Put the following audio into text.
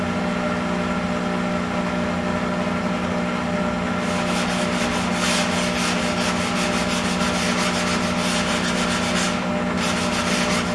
(no speech)